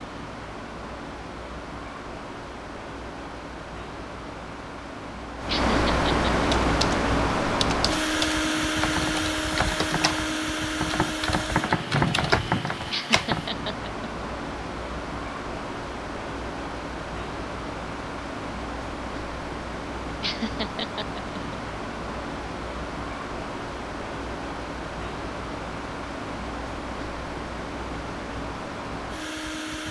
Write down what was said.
(no speech)